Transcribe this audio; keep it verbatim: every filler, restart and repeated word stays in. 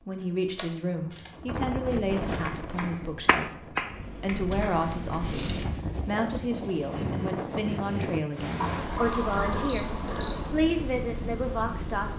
When he reached his room, he tenderly laid the hat upon his bookshelf, and to wear off his awkwardness, mounted his wheel and went spinning on trail again. Or to volunteer, please visit LibriVox dot